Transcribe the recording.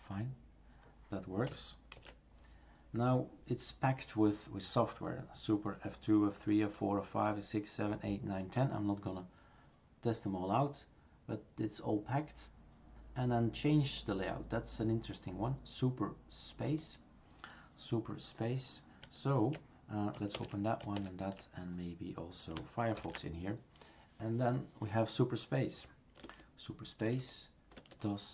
Fine, that works. Now it's packed with software, Super F2, F3, F4, F5, F6, 7, 8, 9, 10. I'm not gonna test them all out, but it's all packed. And then change the layout. That's an interesting one. Super space. So let's open that one and that, and maybe also Firefox in here. And then we have super space. Super space does